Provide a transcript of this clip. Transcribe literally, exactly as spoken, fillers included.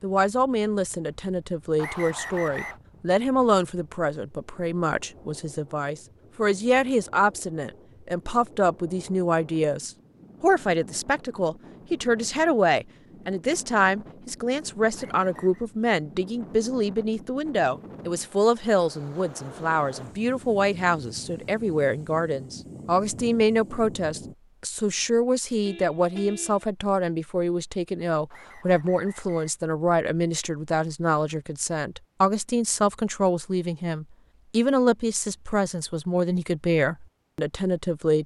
The wise old man listened attentively to her story. "Let him alone for the present, but pray much," was his advice, "for as yet he is obstinate and puffed up with these new ideas." Horrified at the spectacle, he turned his head away, and at this time his glance rested on a group of men digging busily beneath the window. It was full of hills and woods and flowers, and beautiful white houses stood everywhere in gardens. Augustine made no protest, so sure was he that what he himself had taught him before he was taken ill would have more influence than a rite administered without his knowledge or consent. Augustine's self-control was leaving him. Even Alypius' presence was more than he could bear. Attentively